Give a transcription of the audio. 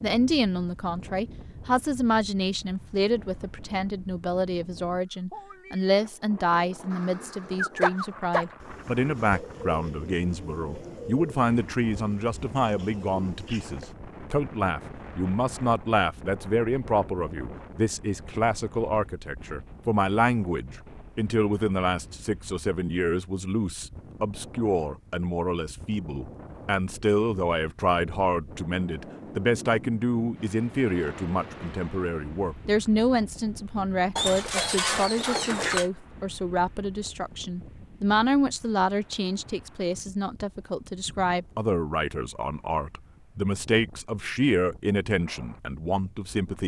The Indian, on the contrary, has his imagination inflated with the pretended nobility of his origin, and lives and dies in the midst of these dreams of pride. But in the background of Gainsborough, you would find the trees unjustifiably gone to pieces. Don't laugh. You must not laugh. That's very improper of you. This is classical architecture. For my language, until within the last 6 or 7 years, was loose, obscure, and more or less feeble. And still, though I have tried hard to mend it, the best I can do is inferior to much contemporary work. There's no instance upon record of so prodigious a growth or so rapid a destruction. The manner in which the latter change takes place is not difficult to describe. Other writers on art, the mistakes of sheer inattention and want of sympathy